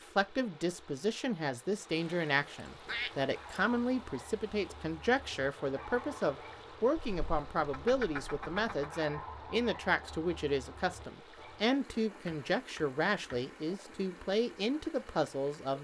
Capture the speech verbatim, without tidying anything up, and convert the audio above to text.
reflective disposition has this danger in action, that it commonly precipitates conjecture for the purpose of working upon probabilities with the methods and in the tracks to which it is accustomed. And to conjecture rashly is to play into the puzzles of